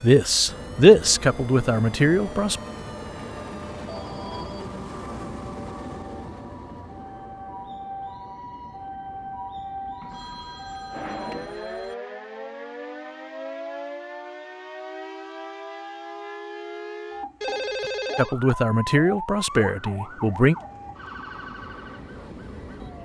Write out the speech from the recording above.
This coupled with our material prosperity. Coupled with our material prosperity will bring